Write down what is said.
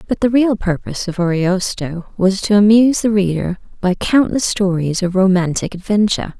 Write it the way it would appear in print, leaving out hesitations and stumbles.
But the real purpose of Ariosto was to amuse the reader by countless stories of romantic adventure.